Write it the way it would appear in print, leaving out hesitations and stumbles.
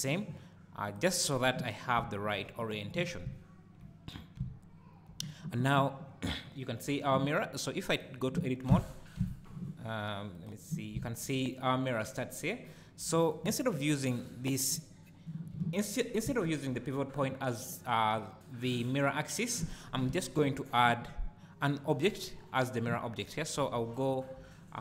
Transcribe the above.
same, just so that I have the right orientation. And now you can see our mirror. So if I go to edit mode, let me see, you can see our mirror starts here. So instead of using this, instead of using the pivot point as the mirror axis, I'm just going to add an object as the mirror object here. So I'll go